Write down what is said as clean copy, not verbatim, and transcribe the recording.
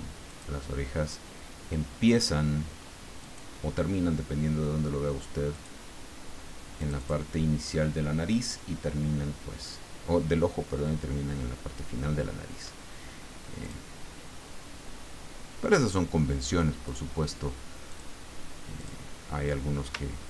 Las orejas empiezan o terminan, dependiendo de dónde lo vea usted, en la parte inicial de la nariz y terminan pues, o del ojo, perdón, y terminan en la parte final de la nariz. Pero esas son convenciones, por supuesto. Hay algunos que